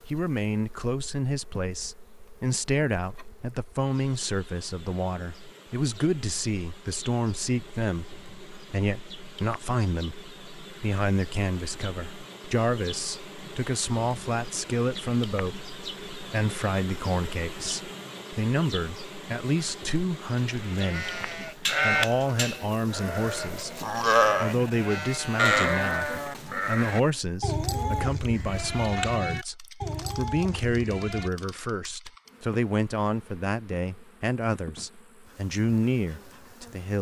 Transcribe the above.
He remained close in his place and stared out at the foaming surface of the water. It was good to see the storm seek them, and yet not find them behind their canvas cover. Jarvis took a small flat skillet from the boat and fried the corn cakes. They numbered at least 200 men, and all had arms and horses, although they were dismounted now, and the horses, accompanied by small guards, were being carried over the river first. So they went on for that day and others, and drew near to the hill.